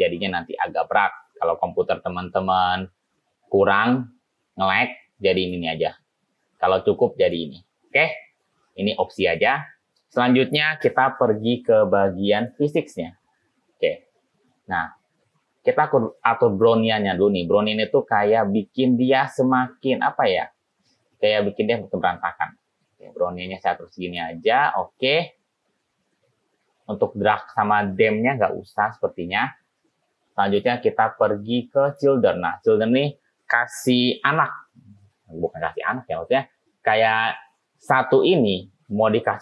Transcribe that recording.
jadinya nanti agak berat. Kalau komputer teman-teman kurang nge-lag, jadi ini aja. Kalau cukup jadi ini. Oke, ini opsi aja. Selanjutnya kita pergi ke bagian physics-nya. Oke, nah kita atur Brownian-nya dulu nih. Brownian itu kayak bikin dia semakin apa ya? Kayak bikin dia berantakan. Oke, Brownian-nya saya atur segini aja. Oke. Untuk drag sama dem-nya nggak usah sepertinya. Selanjutnya kita pergi ke children. Nah, children ini kasih anak. Bukan kasih anak ya, maksudnya kayak satu ini mau dikasih